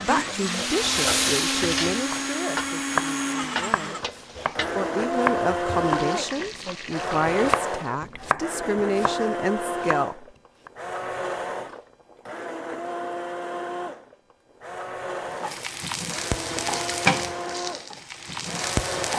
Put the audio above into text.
but judiciously to administer assistance or even accommodation requires tact, discrimination, and skill.